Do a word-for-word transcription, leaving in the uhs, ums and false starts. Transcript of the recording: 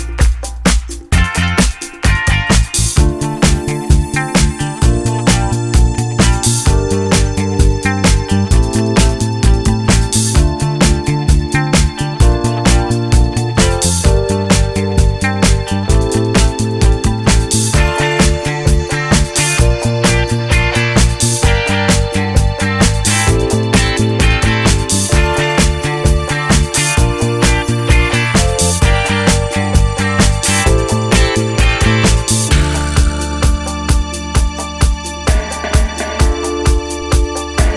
(no speech)